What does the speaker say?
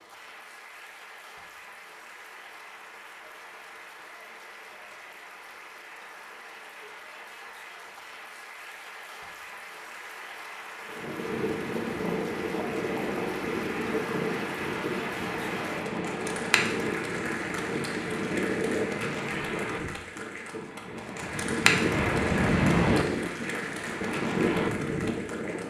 (no speech)